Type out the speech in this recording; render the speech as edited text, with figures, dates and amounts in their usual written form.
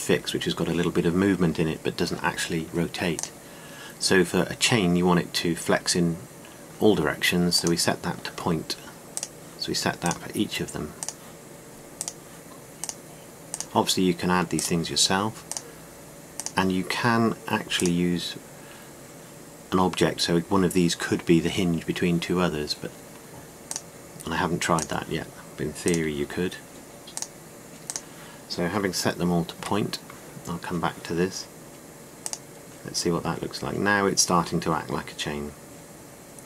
fix which has got a little bit of movement in it but doesn't actually rotate. So for a chain you want it to flex in all directions, so we set that to point. So we set that for each of them. Obviously you can add these things yourself, and you can actually use an object, so one of these could be the hinge between two others, but I haven't tried that yet, but in theory you could. So having set them all to point, I'll come back to this. Let's see what that looks like. Now it's starting to act like a chain.